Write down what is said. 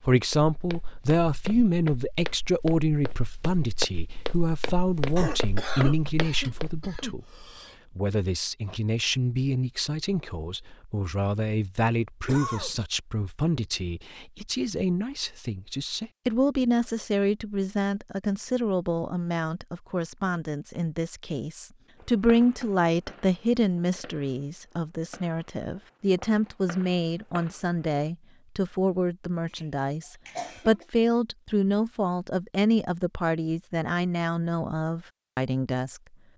For example, there are few men of extraordinary profundity who are found wanting in an inclination for the bottle, whether this inclination be an exciting cause, or rather a valid proof of such profundity. It is a nice thing to say. It will be necessary to present a considerable amount of correspondence in this case, to bring to light the hidden mysteries of this narrative. The attempt was made on Sunday to forward the merchandise, but failed through no fault of any of the parties that I now know of. Writing desk.